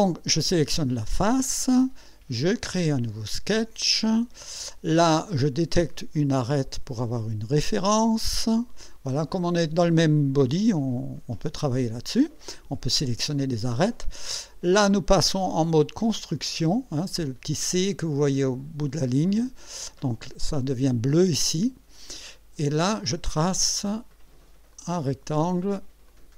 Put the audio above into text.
Donc je sélectionne la face, je crée un nouveau sketch, là je détecte une arête pour avoir une référence, voilà, comme on est dans le même body, on peut travailler là-dessus, on peut sélectionner les arêtes. Là nous passons en mode construction, hein, c'est le petit C que vous voyez au bout de la ligne, donc ça devient bleu ici, et là je trace un rectangle